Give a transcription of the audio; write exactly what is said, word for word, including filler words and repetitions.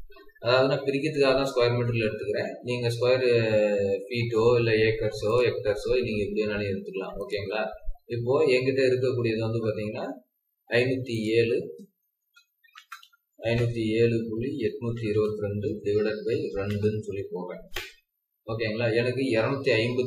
அதாவது நான் பிரிக்கிறதுக்காக தான் ஸ்கொயர் மீட்டரில் எடுத்துக்கிறேன். நீங்கள் ஸ்கொயர் ஃபீட்டோ இல்லை ஏக்கர்ஸோ ஹெக்டர்ஸோ நீங்கள் எப்படி வேணாலும் எடுத்துக்கலாம். ஓகேங்களா? இப்போது என்கிட்ட இருக்கக்கூடியது வந்து பார்த்தீங்கன்னா ஐநூற்றி ஏழு ஐநூற்றி ஏழு புள்ளி எட்நூற்றி இருபத்தி ரெண்டு டிவைடட் பை ரெண்டுன்னு சொல்லி போவேன். ஓகேங்களா? எனக்கு இரநூத்தி ஐம்பத்தி